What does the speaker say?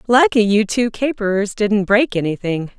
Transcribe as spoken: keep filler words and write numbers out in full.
Lucky you two caperers didn't break anything.